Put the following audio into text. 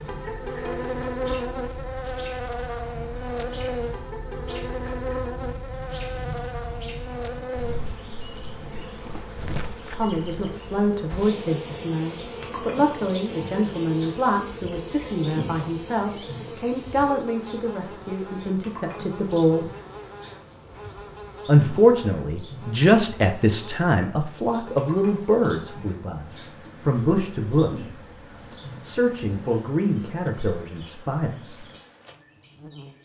Tommy was not slow to voice his dismay, but luckily the gentleman in black, who was sitting there by himself, came gallantly to the rescue and intercepted the ball. Unfortunately, just at this time, a flock of little birds flew by, from bush to bush, searching for green caterpillars and spiders.